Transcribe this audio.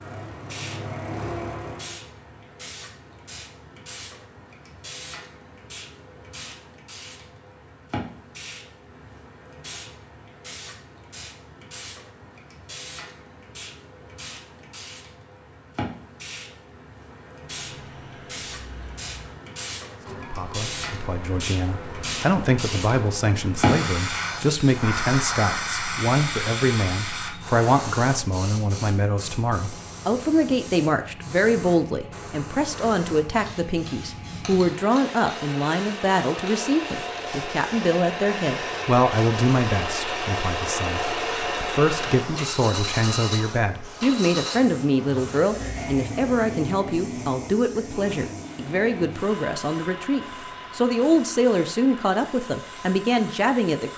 Papa, replied Georgiana, I don't think that the Bible sanctions slavery. Just make me 10 Scots, one for every man, for I want grass mowing in one of my meadows tomorrow. Out from the gate they marched very boldly, and pressed on to attack the Pinkies, who were drawn up in line of battle to receive them, with Captain Bill at their head. Well, I will do my best, replied his son. First, give me the sword which hangs over your bed. You've made a friend of me, little girl, and if ever I can help you, I'll do it with pleasure. Make very good progress on the retreat. So the old sailor soon caught up with them, and began jabbing at the